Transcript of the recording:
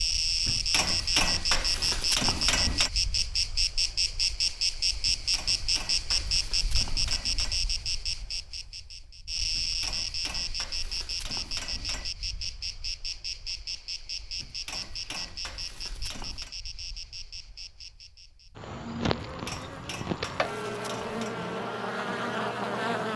(no speech)